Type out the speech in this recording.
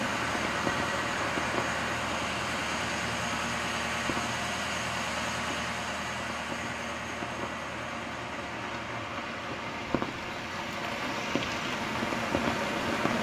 (no speech)